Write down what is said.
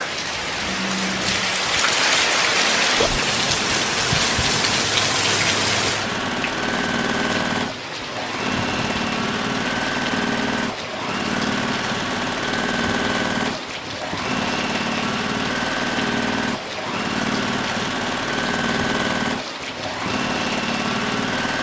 (no speech)